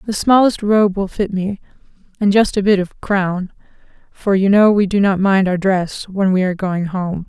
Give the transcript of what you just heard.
The smallest robe will fit me, and just a bit of crown, for you know we do not mind our dress when we are going home.